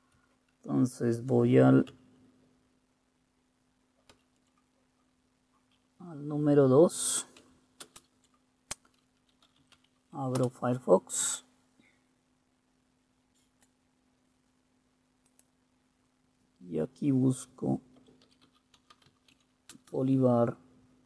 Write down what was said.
Entonces voy al número 2. Abro Firefox. Y aquí busco Polybar